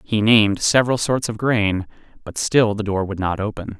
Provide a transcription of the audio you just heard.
He named several sorts of grain, but still the door would not open.